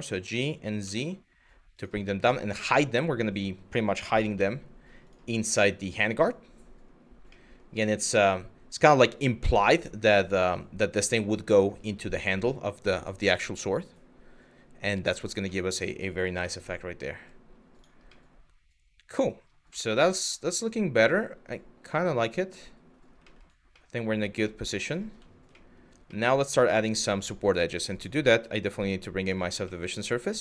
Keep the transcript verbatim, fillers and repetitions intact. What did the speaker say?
So G and Z to bring them down and hide them. We're going to be pretty much hiding them inside the handguard. Again, it's um, it's kind of like implied that um, that this thing would go into the handle of the of the actual sword, and that's what's going to give us a, a very nice effect right there. Cool. So that's that's looking better. I kind of like it. I think we're in a good position. Now let's start adding some support edges, and to do that, I definitely need to bring in my subdivision surface.